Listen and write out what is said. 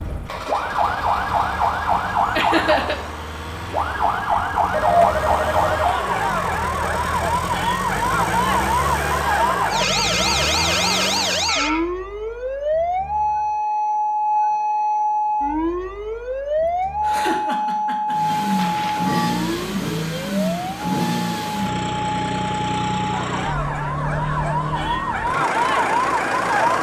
(no speech)